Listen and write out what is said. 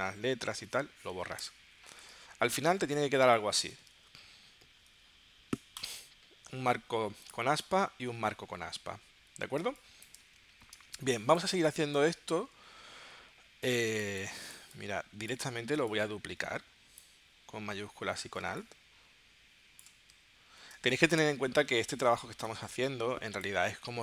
unas letras y tal, lo borras. Al final te tiene que quedar algo así. Un marco con aspa y un marco con aspa. ¿De acuerdo? Bien, vamos a seguir haciendo esto. Mira, directamente lo voy a duplicar con mayúsculas y con alt. Tenéis que tener en cuenta que este trabajo que estamos haciendo en realidad es como